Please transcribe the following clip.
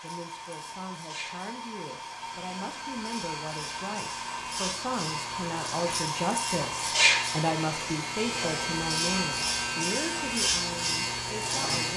The minstrel's song has charmed you, but I must remember what is right, for songs cannot alter justice, and I must be faithful to my name. Near to the island, they saw a